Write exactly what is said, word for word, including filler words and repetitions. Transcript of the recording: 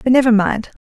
But never mind.